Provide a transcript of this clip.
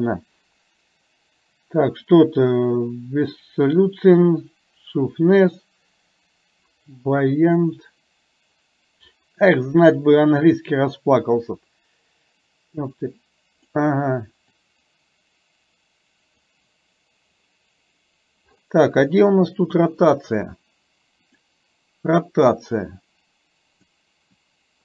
Да. Так, что-то Вессолюцин, Суфнес, Баянт. Эх, знать бы, английский расплакался. Ага. Так, а где у нас тут ротация? Ротация.